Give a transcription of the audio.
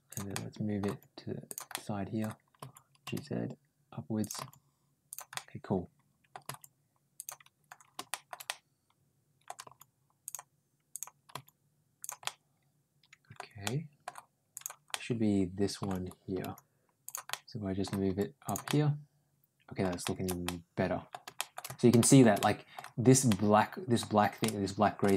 and then let's move it to the side here, GZ upwards. Okay, cool. Okay, should be this one here. So if I just move it up here, okay, that's looking better. So you can see that like this black gray